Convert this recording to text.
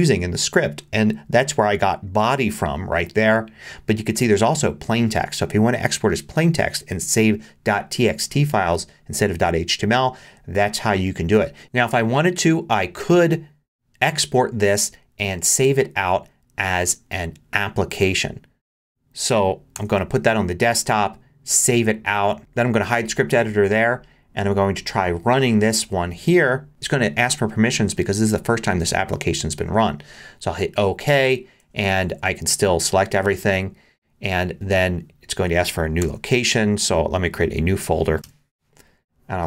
using in the script, and that's where I got body from right there. But you can see there's also plain text. So if you want to export as plain text and save .txt files instead of .html, that's how you can do it. Now if I wanted to, I could export this and save it out as an application. So I'm going to put that on the desktop, save it out. Then I'm going to hide script editor there. And I'm going to try running this one here. It's going to ask for permissions because this is the first time this application has been run. So I'll hit OK and I can still select everything, and then it's going to ask for a new location. So let me create a new folder.